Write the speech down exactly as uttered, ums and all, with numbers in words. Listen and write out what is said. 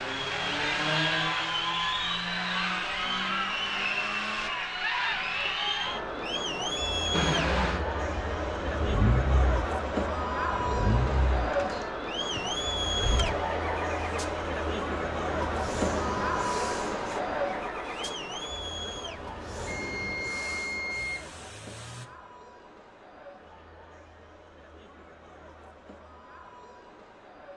(no speech)